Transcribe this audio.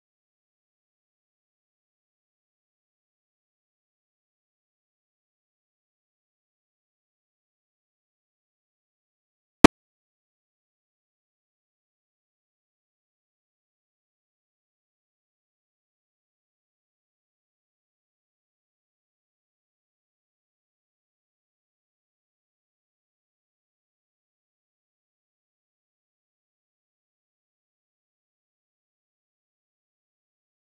(no speech)